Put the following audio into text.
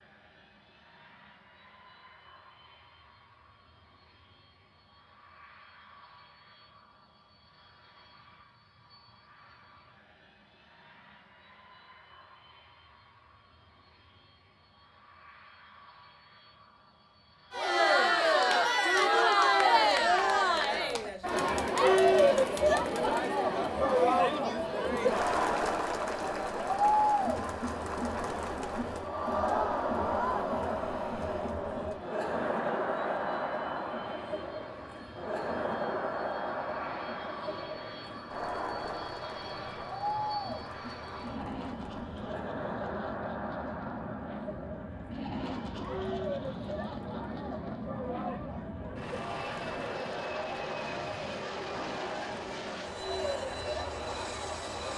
(no speech)